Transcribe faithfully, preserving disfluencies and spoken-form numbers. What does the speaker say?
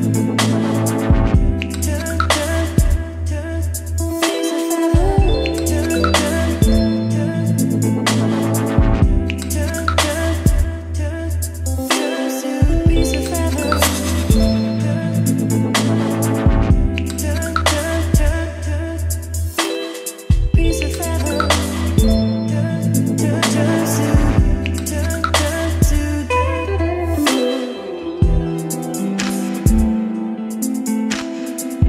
(no speech)